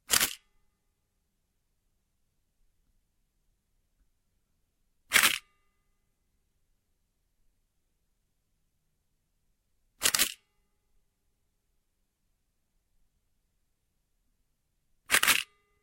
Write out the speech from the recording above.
(no speech)